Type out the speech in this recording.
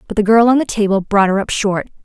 but the girl on the table brought her up short.